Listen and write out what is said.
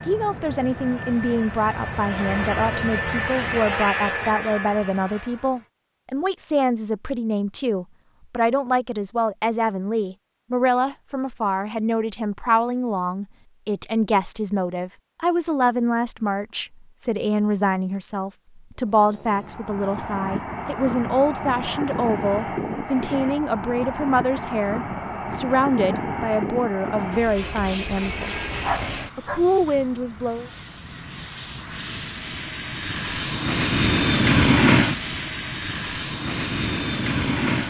Do you know if there's anything in being brought up by him that ought to make people who are brought up that way better than other people? And White Sands is a pretty name too, but I don't like it as well as Avonlea." Marilla, from afar, had noted him prowling along it and guessed his motive. "I was 11 last March," said Anne, resigning herself to bald facts with a little sigh. It was an old-fashioned oval containing a braid of her mother's hair, surrounded by a border of very fine amethysts. A cool wind was blowing.